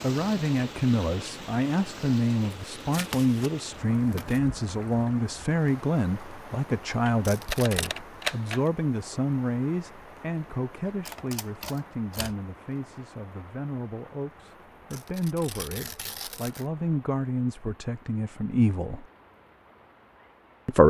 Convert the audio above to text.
Arriving at Camillus, I asked the name of the sparkling little stream that dances along this fairy glen like a child at play, absorbing the sun rays and coquettishly reflecting them in the faces of the venerable oaks that bend over it like loving guardians protecting it from evil. For